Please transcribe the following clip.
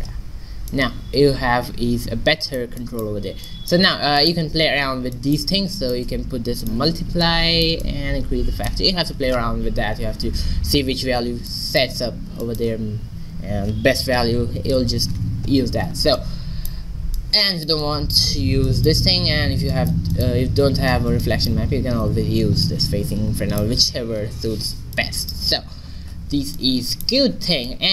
Now you have is a better control over there. So now you can play around with these things. So you can put this multiply and increase the factor. You have to play around with that. You have to see which value sets up over there, and best value, you'll just use that. So, and you don't want to use this thing, and if you have you don't have a reflection map, you can always use this facing infernal, whichever suits best. So this is good thing.